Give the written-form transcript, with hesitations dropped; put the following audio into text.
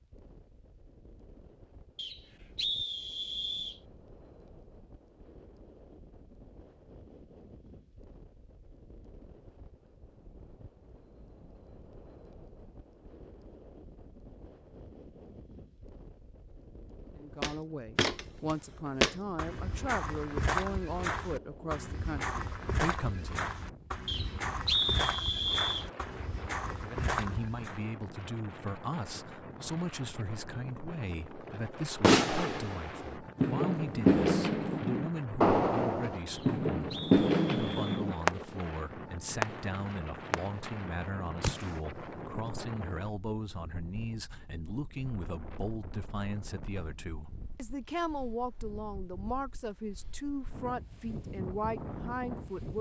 And gone away. Once upon a time, a traveler was going on foot across the country. Willkommen zurück. Anything he might be able to do for us, so much as for his kind way, that this was quite delightful. While he did this, the woman who had already spoken threw the bundle on the floor and sat down in a flaunting manner on a stool, crossing her elbows on her knees and looking with a bold defiance at the other two. As the camel walked along, the marks of his 2 front feet and right hind foot were